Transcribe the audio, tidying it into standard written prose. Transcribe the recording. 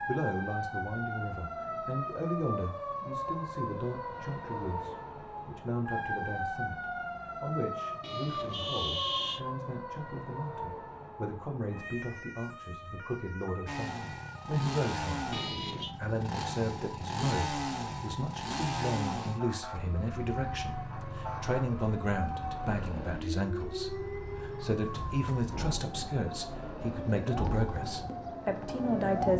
Below lies the winding river, and over yonder you still see the dark Chartres woods, which mount up to the bare summit, on which, roofed and whole, stands that chapel of the martyr, where the comrades beat off the archers of the crooked Lord O'Shelton when he rode here. Allen observed that his robe was much too long and loose for him in every direction, trailing upon the ground and bagging about his ankles, so that even with trussed-up skirts he could make little progress. Eptinoditis